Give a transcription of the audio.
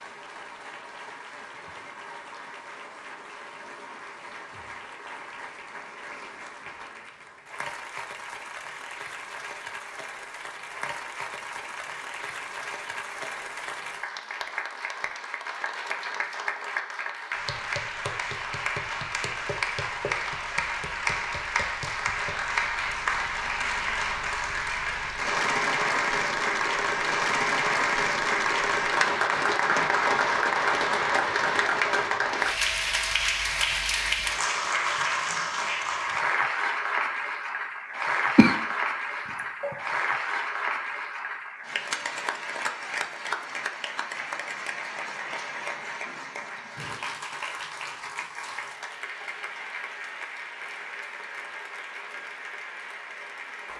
(no speech)